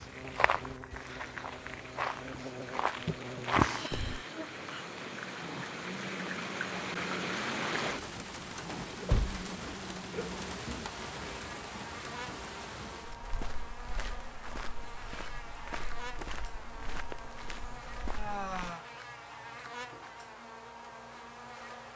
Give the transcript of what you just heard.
(no speech)